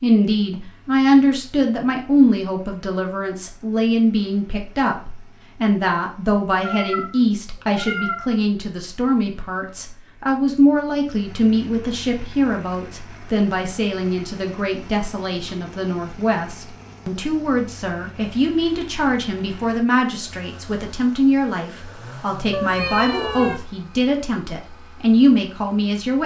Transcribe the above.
Indeed, I understood that my only hope of deliverance lay in being picked up, and that, though by heading east I should be clinging to the stormy parts, I was more likely to meet with a ship hereabouts than by sailing into the great desolation of the north west. "In 2 words, sir, if you mean to charge him before the magistrates with attempting your life, I'll take my Bible oath he did attempt it, and you may call me as your witness."